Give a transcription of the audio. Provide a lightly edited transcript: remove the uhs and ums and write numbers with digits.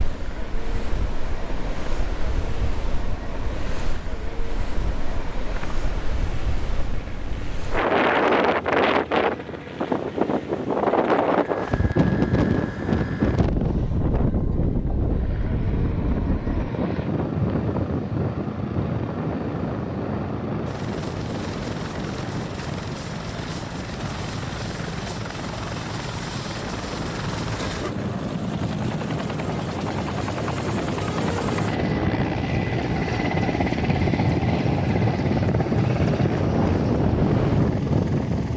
(no speech)